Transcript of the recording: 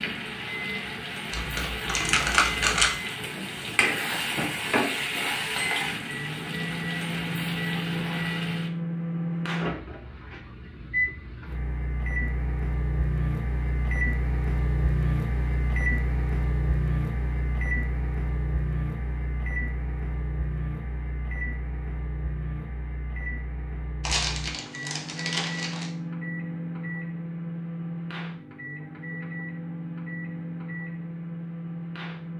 (no speech)